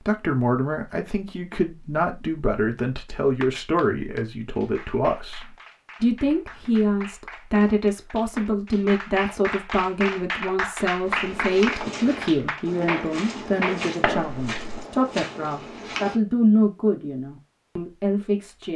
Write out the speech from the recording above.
Dr. Mortimer, I think you could not do better than to tell your story as you told it to us. Do you think, he asked, that it is possible to make that sort of bargain with oneself and fate? Look here, he went on, turning to the challenge. Stop that row. That'll do no good, you know. Elphic's chair.